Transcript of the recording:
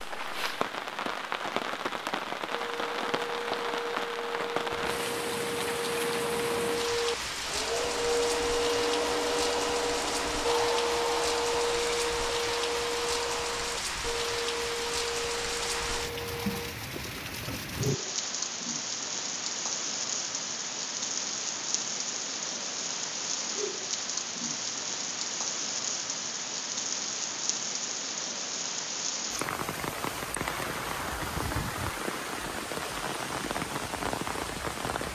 (no speech)